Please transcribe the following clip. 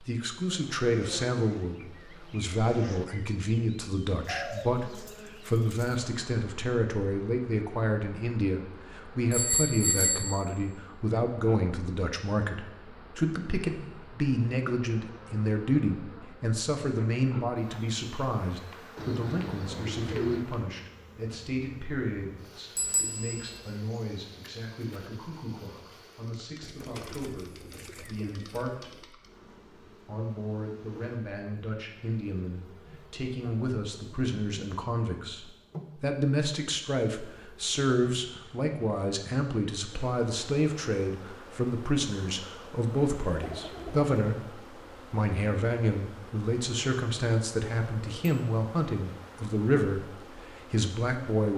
The exclusive trade of sandalwood was valuable and convenient to the Dutch, but from the vast extent of territory lately acquired in India, we have plenty of that commodity without going to the Dutch market. Should the picket be negligent in their duty and suffer the main body to be surprised, the delinquents are severely punished. At stated periods, it makes a noise exactly like a cuckoo clock. On the 6th of October, we embarked on board the Rembang Dutch Indiaman, taking with us the prisoners and convicts. That domestic strife serves likewise amply to supply the slave trade from the prisoners of both parties. Governor Mynheer Vanian relates a circumstance that happened to him while hunting of the river. His black boy